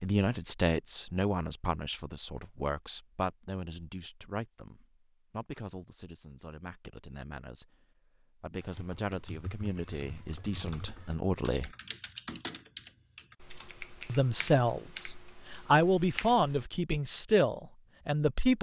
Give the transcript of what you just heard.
In the United States, no one is punished for this sort of works, but no one is induced to write them. Not because all the citizens are immaculate in their manners, but because the majority of the community is decent and orderly. Themselves. I will be fond of keeping still, and the people